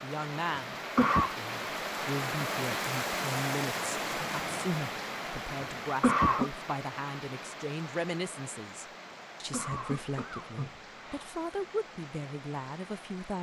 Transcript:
Young man, we'll be here in 10 minutes, perhaps sooner, prepared to grasp them both by the hand and exchange reminiscences. She said reflectively, that father would be very glad of a few thousand